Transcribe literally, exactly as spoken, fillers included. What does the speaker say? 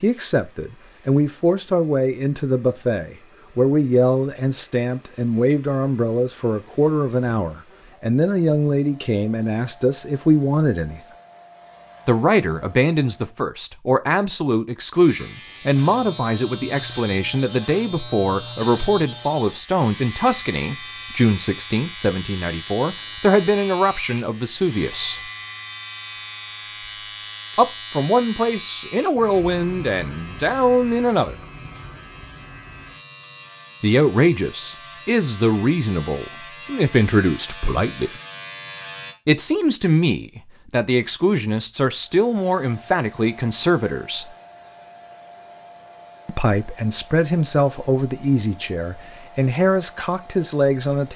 He accepted, and we forced our way into the buffet, where we yelled and stamped and waved our umbrellas for a quarter of an hour, and then a young lady came and asked us if we wanted anything. The writer abandons the first, or absolute, exclusion, and modifies it with the explanation that the day before a reported fall of stones in Tuscany, June sixteenth, seventeen ninety-four, there had been an eruption of Vesuvius. Up from one place in a whirlwind and down in another. The outrageous is the reasonable, if introduced politely. It seems to me that the exclusionists are still more emphatically conservators. Pipe and spread himself over the easy chair, and Harris cocked his legs on the